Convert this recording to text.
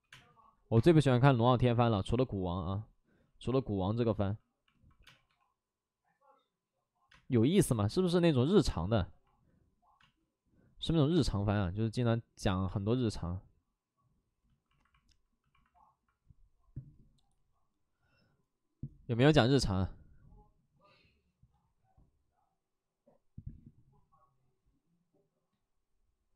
我最不喜欢看龙傲天番了，除了古王啊，除了古王这个番，有意思吗？是不是那种日常的？是那种日常番啊，就是经常讲很多日常。有没有讲日常？